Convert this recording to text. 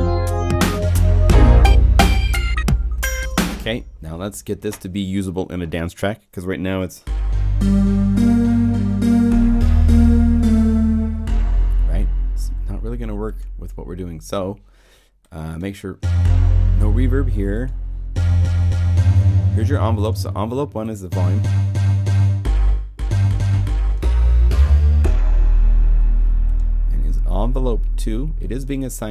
Okay, now let's get this to be usable in a dance track, because right now it's... Right? It's not really going to work with what we're doing. So, make sure no reverb here. Here's your envelope. So envelope 1 is the volume. And is envelope 2, it is being assigned